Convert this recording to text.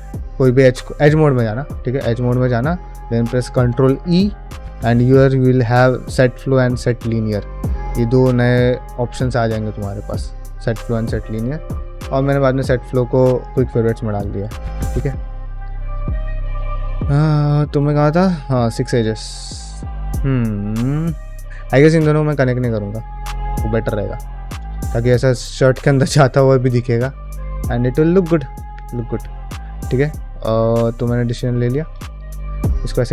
कोई भी as mode में जाना, ठीक है, एज मोड में जाना, then press Ctrl E and your you will have set flow and set linear. ये 2 नए ऑप्शंस आ जाएंगे तुम्हारे पास, set flow and set linear. और मैंने बाद में सेट फ्लो को क्विक फेवरेट्स में डाल दिया, ठीक है। तो मैं कहा था, हाँ 6 एजेस, आई गेस इन दोनों में कनेक्ट नहीं करूँगा, वो बेटर रहेगा, ताकि ऐसा शर्ट के अंदर जाता हुआ भी दिखेगा and it will look good, ठीक है। तो मैंने डिसीजन ले लिया, इसको ऐसे